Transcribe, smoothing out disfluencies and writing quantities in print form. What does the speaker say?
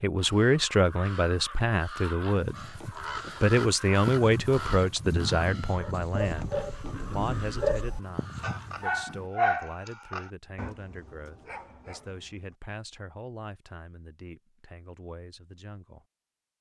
It was weary struggling by this path through the wood, but it was the only way to approach the desired point by land. Maud hesitated not, but stole or glided through the tangled undergrowth as though she had passed her whole lifetime in the deep, tangled ways of the jungle.